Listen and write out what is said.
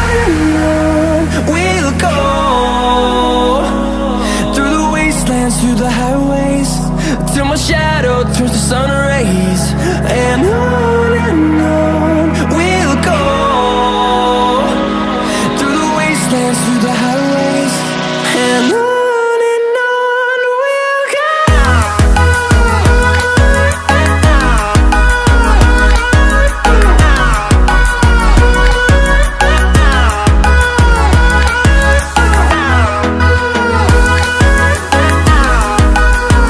We'll go through the wastelands, through the highways, till my shadow turns to sun rays. And on we'll go through the wastelands, through the highways, and on.